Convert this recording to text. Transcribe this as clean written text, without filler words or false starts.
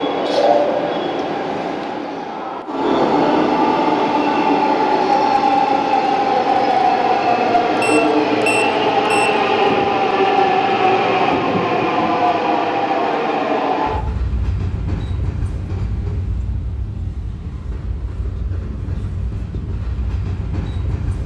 (no speech)